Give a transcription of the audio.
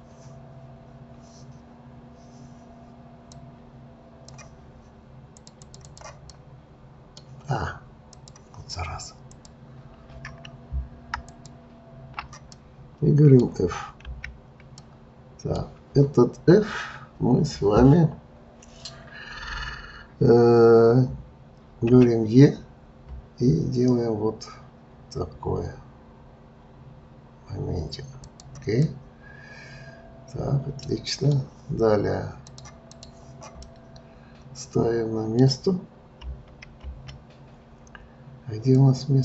Вот зараза. И говорим F. Так, этот F мы с вами говорим E и делаем вот такое. Моментик. Окей. Так, отлично. Далее ставим на место. А где у нас место?